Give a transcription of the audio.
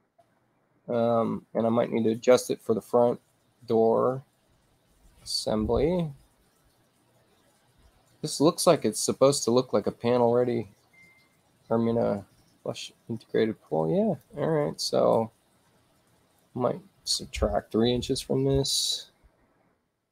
And I might need to adjust it for the front door assembly. This looks like it's supposed to look like a panel ready Hermina flush integrated pull. Yeah, all right. So I might subtract 3 inches from this.